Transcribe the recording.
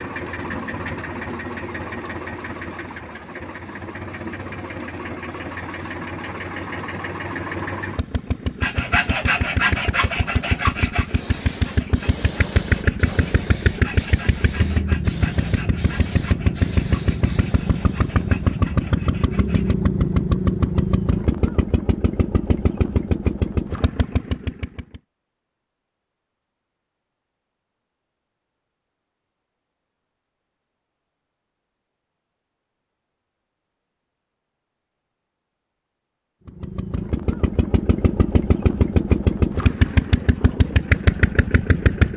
(no speech)